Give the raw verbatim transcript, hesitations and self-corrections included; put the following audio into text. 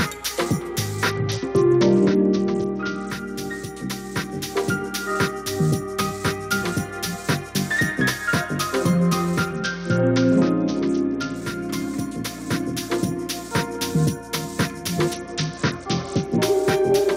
(no speech)